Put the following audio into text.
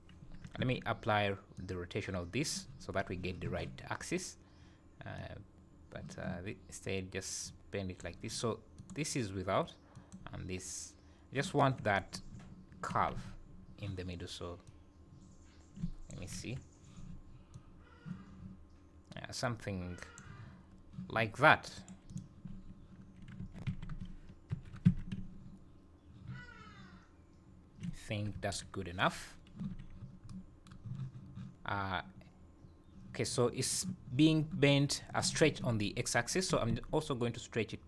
Let me apply the rotation of this so that we get the right axis, but instead just bend it like this. So this is without, and this, I just want that curve in the middle. So let me see, something like that. I think that's good enough. Okay, so it's being bent, stretched on the x-axis, so I'm also going to stretch it